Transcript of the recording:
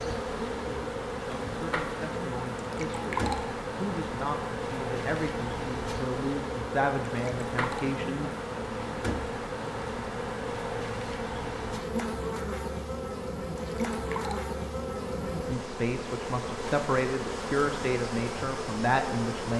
Food is not everything. So the Savage Man, the temptation. In space, which must have separated the pure state of nature from that in which